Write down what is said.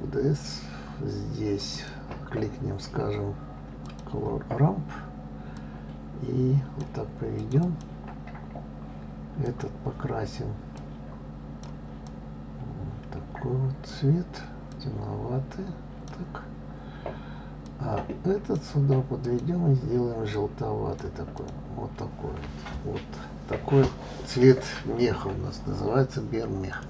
Здесь кликнем, скажем, Color Ramp. И вот так поведем. Этот покрасим такой вот цвет, темноватый. Так. А этот сюда подведем и сделаем желтоватый такой. Вот такой вот. Вот такой цвет меха у нас называется бермех.